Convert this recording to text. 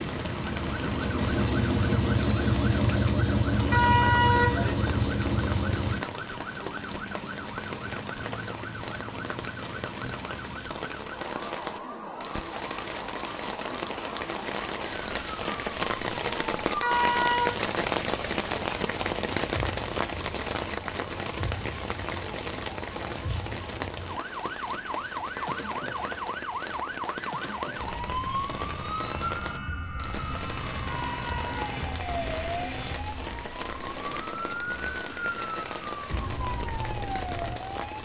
(no speech)